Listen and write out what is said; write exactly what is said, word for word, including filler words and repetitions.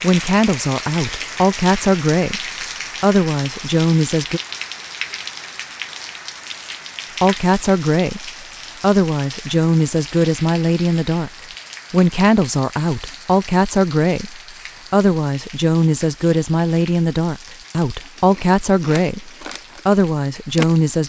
When candles are out, all cats are gray. Otherwise, Joan is as good. All cats are gray. Otherwise, Joan is as good as my lady in the dark. When candles are out, all cats are gray. Otherwise, Joan is as good as my lady in the dark. Out, all cats are gray. Otherwise, Joan is as